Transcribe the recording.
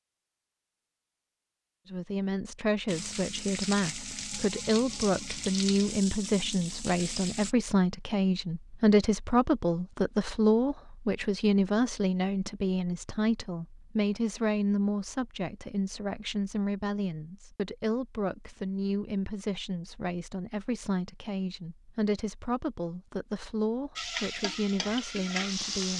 With the immense treasures which he had amassed, could ill brook the new impositions raised on every slight occasion, and it is probable that the flaw, which was universally known to be in his title, made his reign the more subject to insurrections and rebellions, could ill brook the new impositions raised on every slight occasion, and it is probable that the flaw, which was universally known to be in